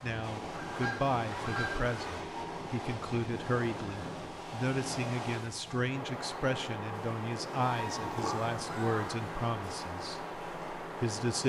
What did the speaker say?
Now, goodbye for the present, he concluded hurriedly, noticing again a strange expression in Donia's eyes at his last words and promises. His decision